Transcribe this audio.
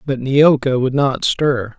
But Nyoka would not stir.